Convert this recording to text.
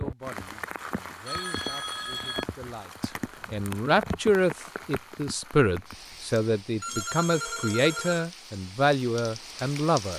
your body, raised up with its delight, enraptureth it the spirit, so that it becometh creator and valuer and lover.